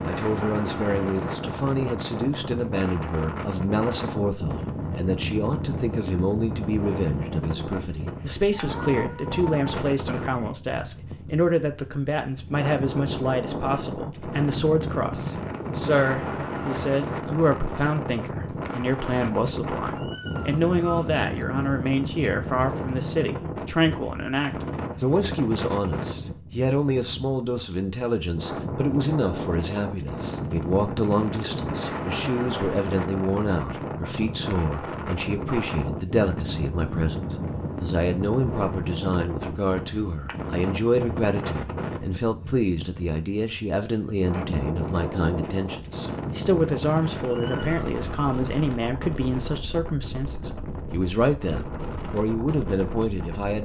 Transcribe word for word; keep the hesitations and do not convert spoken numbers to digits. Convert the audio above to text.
I told her unsparingly that Stefani had seduced and abandoned her of malice aforethought, and that she ought to think of him only to be revenged of his perfidy. The space was cleared, the two lamps placed on Cromwell's desk, in order that the combatants might have as much light as possible, and the swords crossed. "Sir," he said, "you are a profound thinker, and your plan was sublime. And knowing all that, your honor remained here, far from the city, tranquil and inactive." Zawinski was honest. He had only a small dose of intelligence, but it was enough for his happiness. He had walked a long distance. His shoes were evidently worn out, her feet sore, and she appreciated the delicacy of my presence. As I had no improper design with regard to her, I enjoyed her gratitude, and felt pleased at the idea she evidently entertained of my kind intentions. He stood with his arms folded, apparently as calm as any man could be in such circumstances. He was right then, for he would have been appointed if I had